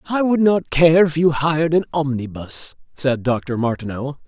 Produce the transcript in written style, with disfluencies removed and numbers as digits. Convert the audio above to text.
"I would not care if you hired an omnibus," said Dr. Martineau.